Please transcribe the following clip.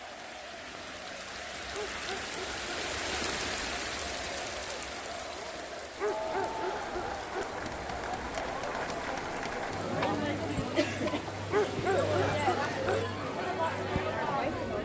(no speech)